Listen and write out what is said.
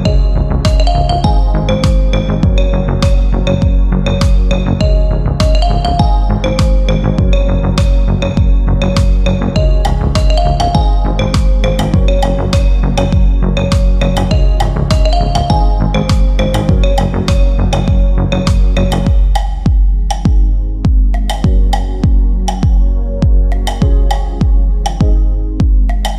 (no speech)